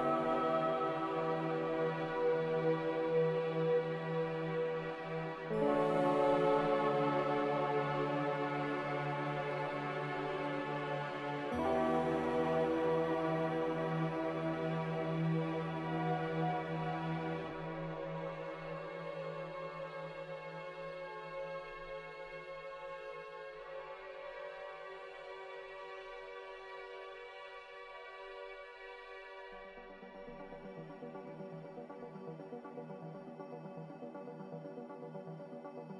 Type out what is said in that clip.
(no speech)